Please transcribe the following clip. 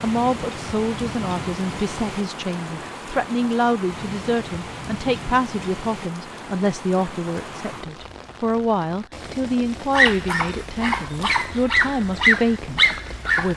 A mob of soldiers and artisans beset his chamber, threatening loudly to desert him and take passage with Hawkins unless the offer were accepted. For a while, till the inquiry be made at Tankerville, Lord Time must be vacant. With